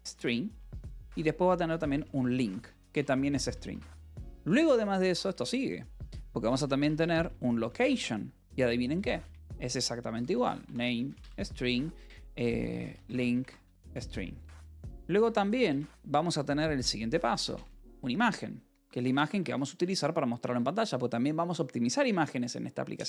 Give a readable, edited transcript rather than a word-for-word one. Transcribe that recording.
string, y después va a tener también un link, que también es string. Luego, además de eso, esto sigue, porque vamos a también tener un location, y adivinen qué, es exactamente igual, name, string, link, string. Luego también vamos a tener el siguiente paso, una imagen, que es la imagen que vamos a utilizar para mostrarlo en pantalla, porque también vamos a optimizar imágenes en esta aplicación.